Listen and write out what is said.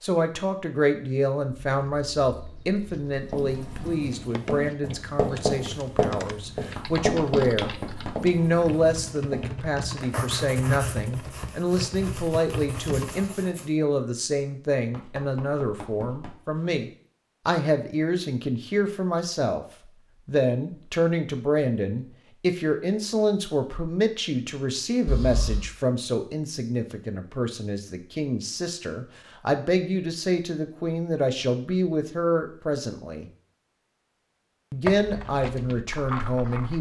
So I talked a great deal and found myself infinitely pleased with Brandon's conversational powers, which were rare, being no less than the capacity for saying nothing and listening politely to an infinite deal of the same thing in another form from me. I have ears and can hear for myself. Then, turning to Brandon, if your insolence will permit you to receive a message from so insignificant a person as the king's sister, I beg you to say to the queen that I shall be with her presently. Again, Ivan returned home, and he